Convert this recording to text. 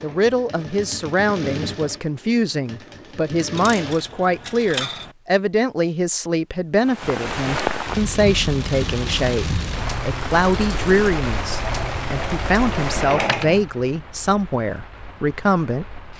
The riddle of his surroundings was confusing, but his mind was quite clear. Evidently his sleep had benefited him. Sensation taking shape, a cloudy dreariness, and he found himself vaguely somewhere, recumbent,